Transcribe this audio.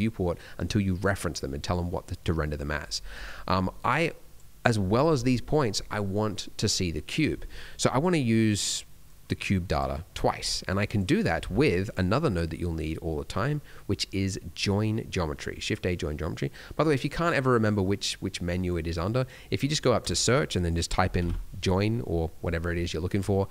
viewport until you reference them and tell them what to render them as. As well as these points, I want to see the cube. So I want to use the cube data twice, and I can do that with another node that you'll need all the time, which is join geometry. Shift-A, join geometry. By the way, if you can't ever remember which menu it is under, if you just go up to search and then just type in join or whatever it is you're looking for,